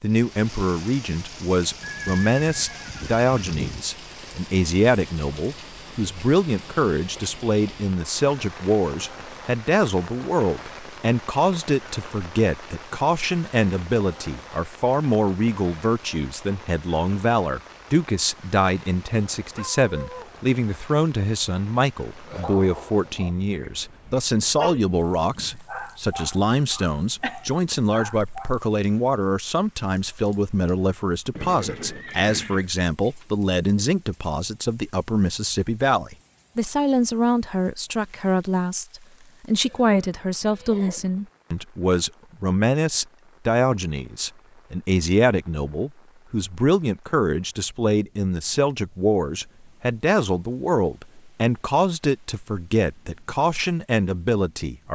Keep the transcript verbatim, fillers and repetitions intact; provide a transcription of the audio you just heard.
The new emperor-regent was Romanus Diogenes, an Asiatic noble whose brilliant courage displayed in the Seljuk Wars had dazzled the world and caused it to forget that caution and ability are far more regal virtues than headlong valor. Ducas died in ten sixty-seven, leaving the throne to his son Michael, a boy of fourteen years. Thus insoluble rocks, such as limestones, joints enlarged by percolating water, are sometimes filled with metalliferous deposits, as, for example, the lead and zinc deposits of the upper Mississippi Valley. The silence around her struck her at last, and she quieted herself to listen. Was Romanus Diogenes, an Asiatic noble whose brilliant courage displayed in the Seljuk Wars had dazzled the world and caused it to forget that caution and ability are